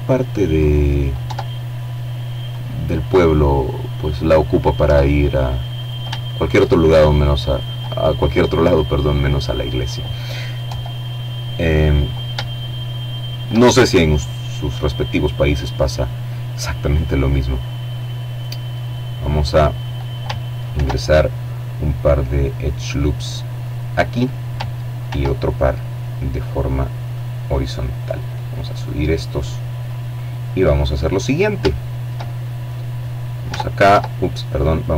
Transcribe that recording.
parte del pueblo pues la ocupa para ir a cualquier otro lugar menos a cualquier otro lado, perdón, menos a la iglesia. No sé si en sus respectivos países pasa exactamente lo mismo. Vamos a ingresar un par de edge loops aquí y otro par de forma horizontal. Vamos a subir estos y vamos a hacer lo siguiente. Vamos acá, vamos